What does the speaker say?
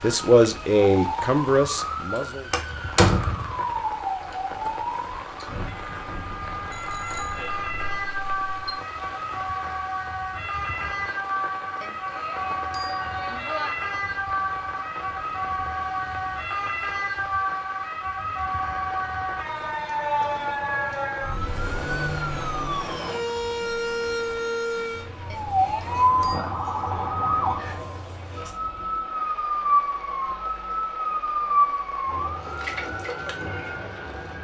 This was a cumbrous muzzle.